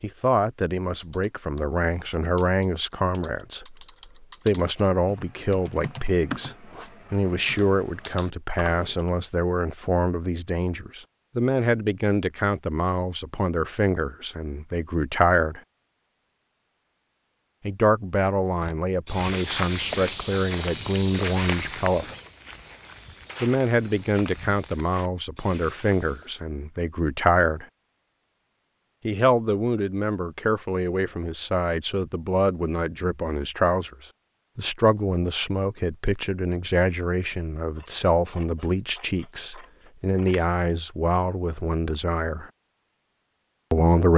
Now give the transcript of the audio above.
He thought that he must break from the ranks and harangue his comrades. They must not all be killed like pigs, and he was sure it would come to pass unless they were informed of these dangers. The men had begun to count the miles upon their fingers, and they grew tired. A dark battle line lay upon a sun-struck clearing that gleamed orange color. The men had begun to count the miles upon their fingers, and they grew tired. He held the wounded member carefully away from his side so that the blood would not drip on his trousers. The struggle in the smoke had pictured an exaggeration of itself on the bleached cheeks and in the eyes wild with one desire. Along the